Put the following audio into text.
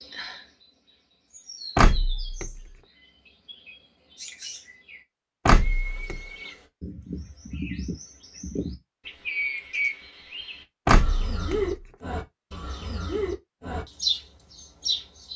(no speech)